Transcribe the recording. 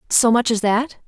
So much as that?